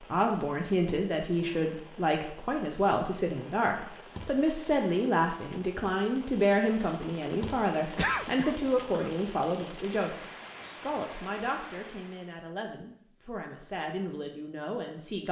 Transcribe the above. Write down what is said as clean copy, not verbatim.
Osborne hinted that he should like quite as well to sit in the dark, but Miss Sedley, laughing, declined to bear him company any farther, and the two accordingly followed Mr. Joseph. Gollop, my doctor, came in at 11, for I'm a sad invalid, you know, and see